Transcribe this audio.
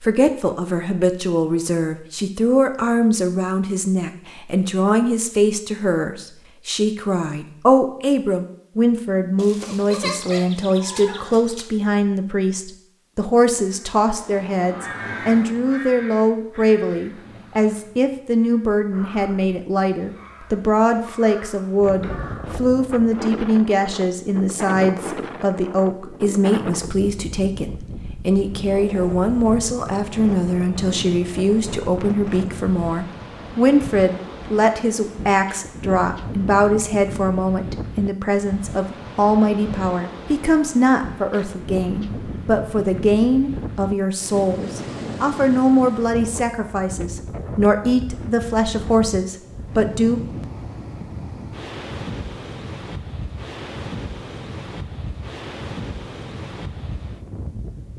Forgetful of her habitual reserve, she threw her arms around his neck, and drawing his face to hers, she cried, "Oh, Abram!" Winfried moved noiselessly until he stood close behind the priest. The horses tossed their heads and drew their load bravely, as if the new burden had made it lighter. The broad flakes of wood flew from the deepening gashes in the sides of the oak. His mate was pleased to take it, and he carried her one morsel after another until she refused to open her beak for more. Winfried let his axe drop and bowed his head for a moment in the presence of almighty power. "He comes not for earthly gain, but for the gain of your souls. Offer no more bloody sacrifices, nor eat the flesh of horses, but do